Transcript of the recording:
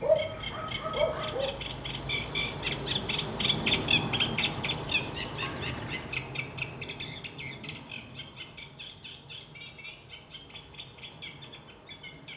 (no speech)